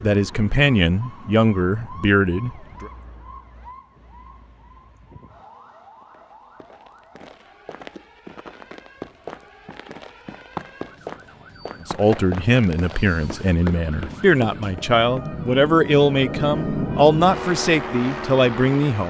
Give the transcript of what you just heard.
that his companion, younger, bearded, altered him in appearance and in manner. Fear not, my child. Whatever ill may come, I'll not forsake thee till I bring thee home.